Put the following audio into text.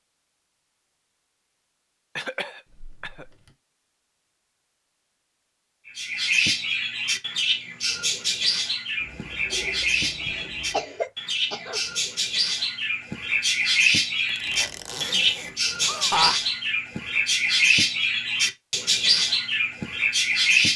Ah!